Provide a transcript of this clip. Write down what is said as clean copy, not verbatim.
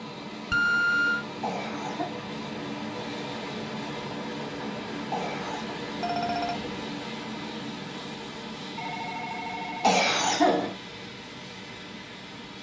(no speech)